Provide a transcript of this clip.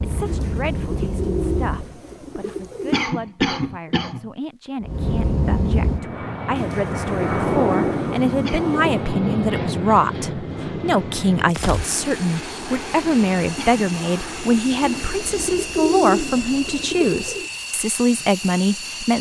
It's such dreadful tasting stuff, but it's a good blood purifier, so Aunt Janet can't object to it. I had read the story before, and it had been my opinion that it was rot. No king, I felt certain, would ever marry a beggar maid when he had princesses galore from whom to choose. Cicely's egg money